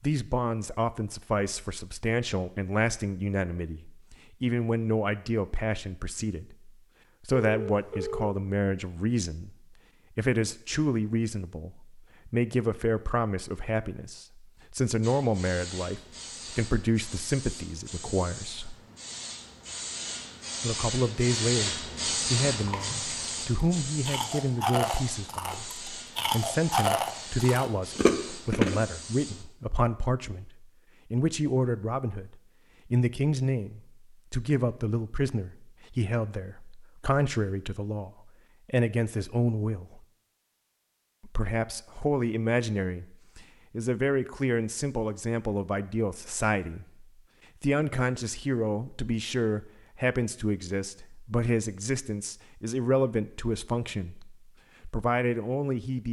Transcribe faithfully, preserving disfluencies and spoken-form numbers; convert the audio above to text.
These bonds often suffice for substantial and lasting unanimity, even when no ideal passion preceded, so that what is called a marriage of reason, if it is truly reasonable, may give a fair promise of happiness, since a normal married life can produce the sympathies it requires. But a couple of days later, he had the man, to whom he had given the gold pieces from him, and sent him to the outlaws with a letter written upon parchment, in which he ordered Robin Hood, in the king's name, to give up the little prisoner he held there, contrary to the law, and against his own will. Perhaps wholly imaginary is a very clear and simple example of ideal society. The unconscious hero, to be sure, happens to exist, but his existence is irrelevant to his function, provided only he be